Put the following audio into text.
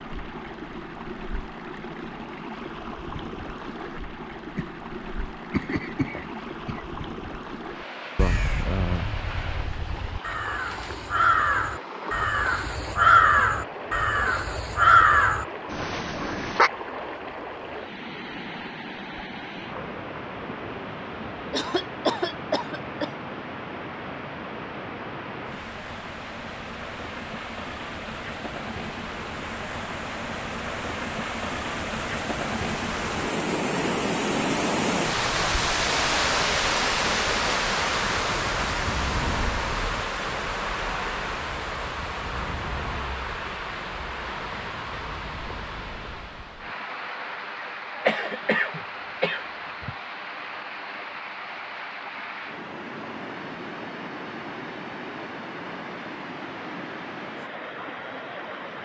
(no speech)